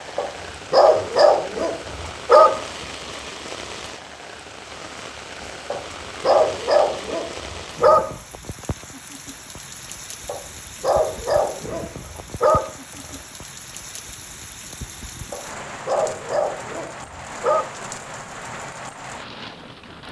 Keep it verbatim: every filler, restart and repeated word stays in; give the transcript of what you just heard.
(no speech)